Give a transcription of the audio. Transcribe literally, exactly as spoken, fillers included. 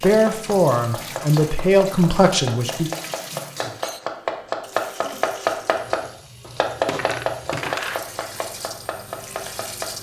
fair form and the pale complexion which be